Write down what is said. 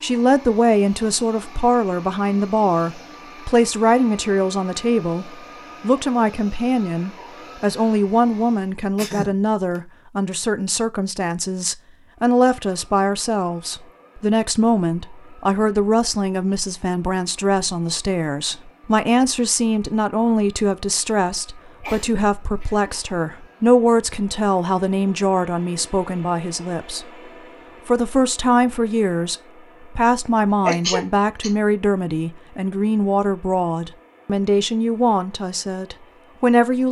She led the way into a sort of parlor behind the bar, placed writing materials on the table, looked at my companion, as only one woman can look at another under certain circumstances, and left us by ourselves. The next moment, I heard the rustling of Mrs. Van Brandt's dress on the stairs. My answer seemed not only to have distressed, but to have perplexed her. No words can tell how the name jarred on me spoken by his lips. For the first time for years, past my mind went back to Mary Dermody and Greenwater Broad. "Recommendation you want," I said. "Whenever you